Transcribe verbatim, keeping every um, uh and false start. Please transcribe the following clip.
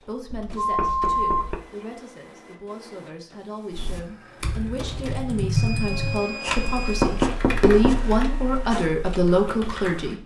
Both men possessed, too, the reticence the Borlsovers had always shown, and which their enemies sometimes called hypocrisy, believed one or other of the local clergy.